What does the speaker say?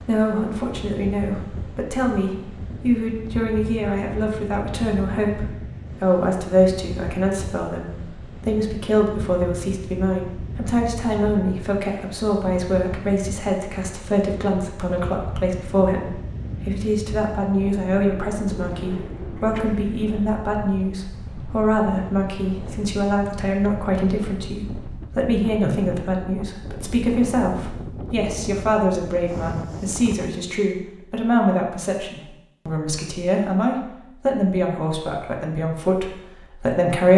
No, unfortunately no. But tell me, you who during a year I have loved without return or hope. Oh, as to those two, I can answer for them. They must be killed before they will cease to be mine. From time to time only, Fouquet, absorbed by his work, raised his head to cast a furtive glance upon a clock placed before him. If it is to that bad news I owe your presence, Marquis, welcome be even that bad news. Or rather, Marquis, since you allow that I am not quite indifferent to you, let me hear nothing of the bad news, but speak of yourself. Yes, your father is a brave man, a Caesar it is true, but a man without perception. Or a musketeer, am I? Let them be on horseback, let them be on foot, let them carry